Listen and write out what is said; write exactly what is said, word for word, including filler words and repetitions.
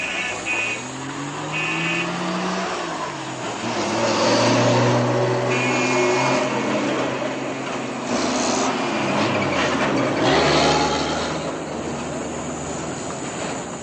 (no speech)